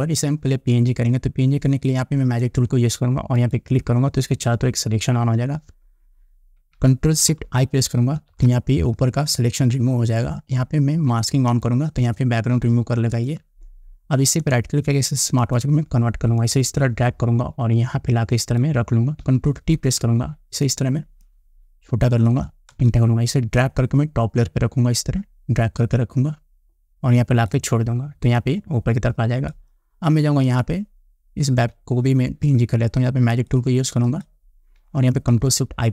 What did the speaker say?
और इसे हम पहले PNG करेंगे। तो PNG करने के लिए यहाँ पे मैं मैजिक टूल को यूज़ करूँगा और यहाँ पे क्लिक करूँगा तो इसके चारों तरफ एक सिलेक्शन ऑन हो जाएगा। Ctrl+Shift+I प्रेस करूँगा तो यहाँ पे ऊपर का सिलेक्शन रिमूव हो जाएगा। यहाँ पे मैं मास्किंग ऑन करूँगा तो यहाँ पे बैकग्राउंड रिमूव कर लेगा ये। अब इसी पे राइट क्लिक करके इसे स्मार्ट वॉच में कन्वर्ट कर लूँगा। इसे इस तरह ड्रैग करूँगा और यहाँ पे लाके इस तरह में रख लूँगा। Ctrl+T प्रेस करूँगा, इसे इस तरह में छोटा कर लूँगा, इंटा कर लूँगा। इसे ड्रैग करके मैं टॉप लेयर पे रखूँगा, इस तरह ड्रैग करके रखूँगा और यहाँ पे लाके छोड़ दूँगा तो यहाँ पे ऊपर की तरफ आ जाएगा। अब मैं जाऊँगा यहाँ पे इस बैक को भी मैं PNG कर लेता हूँ। यहाँ पे मैजिक टूल को यूज़ करूँगा और यहाँ पे Ctrl+Shift+I